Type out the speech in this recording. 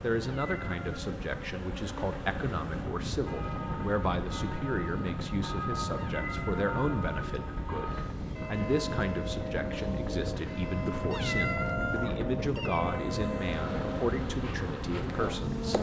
There is another kind of subjection which is called economic or civil, whereby the superior makes use of his subjects for their own benefit and good. And this kind of subjection existed even before sin. For the image of God is in man according to the Trinity of persons.